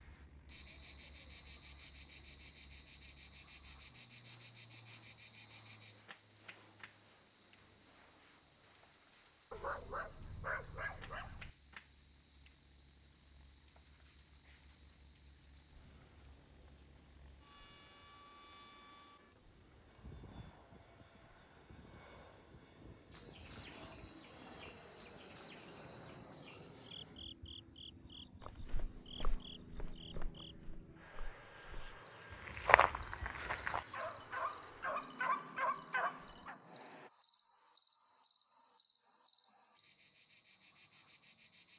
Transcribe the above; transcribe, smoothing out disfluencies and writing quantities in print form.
(no speech)